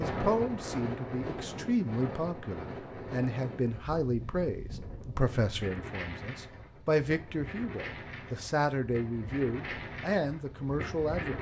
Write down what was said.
His poems seem to be extremely popular and have been highly praised, the professor informs us, by Victor Hugo, the Saturday Review, and the Commercial Advocate.